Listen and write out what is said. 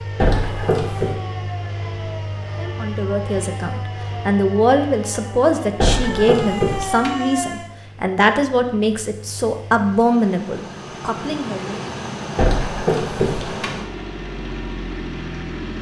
onto Dorothea's account, and the world will suppose that she gave him some reason, and that is what makes it so abominable, coupling her with